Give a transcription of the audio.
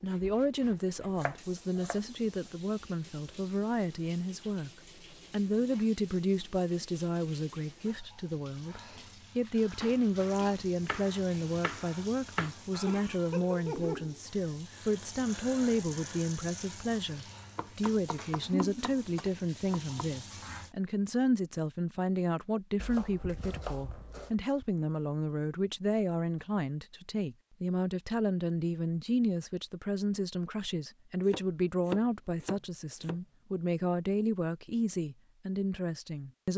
Now the origin of this art was the necessity that the workman felt for variety in his work. And though the beauty produced by this desire was a great gift to the world, yet the obtaining variety and pleasure in the work by the workman was a matter of more importance still, for it stamped all labor with the impress of pleasure. Due education is a totally different thing from this, and concerns itself in finding out what different people are fit for, and helping them along the road which they are inclined to take. The amount of talent and even genius which the present system crushes, and which would be drawn out by such a system, would make our daily work easy and interesting.